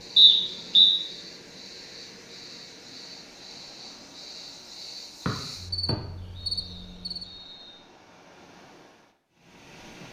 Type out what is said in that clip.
(no speech)